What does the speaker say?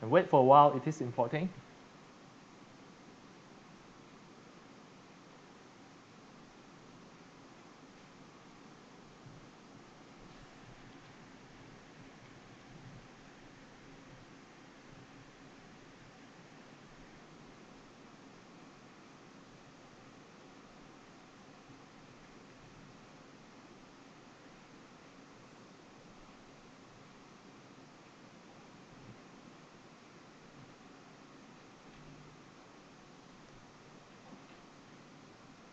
And wait for a while, it is importing.